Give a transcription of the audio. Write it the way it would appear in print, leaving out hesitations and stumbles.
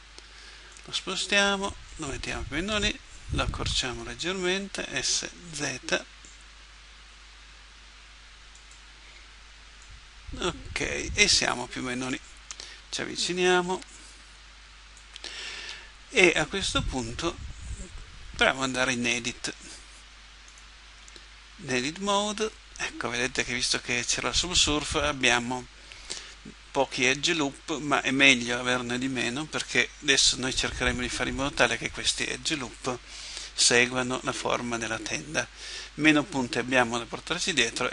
lo spostiamo, lo mettiamo più in lì, lo accorciamo leggermente, SZ, ok, e siamo più o meno lì. Ci avviciniamo e a questo punto proviamo ad andare in edit mode. Ecco, vedete che visto che c'era il subsurf abbiamo pochi edge loop, ma è meglio averne di meno, perché adesso noi cercheremo di fare in modo tale che questi edge loop seguano la forma della tenda. Meno punte abbiamo da portarci dietro